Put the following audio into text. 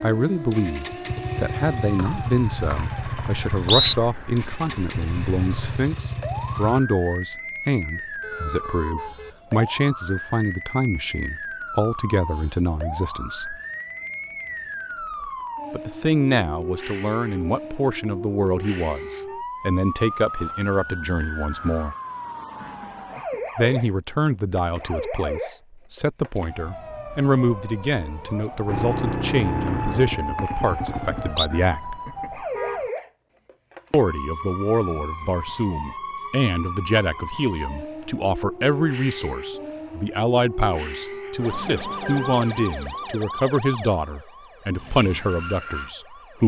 I really believe that had they not been so, I should have rushed off incontinently and blown Sphinx, drawn doors, and, as it proved, my chances of finding the time machine altogether into non-existence. But the thing now was to learn in what portion of the world he was, and then take up his interrupted journey once more. Then he returned the dial to its place, set the pointer, and removed it again to note the resultant change in the position of the parts affected by the act. Authority of the Warlord of Barsoom and of the Jeddak of Helium to offer every resource of the Allied powers to assist Thu Von Dinh to recover his daughter and to punish her abductors.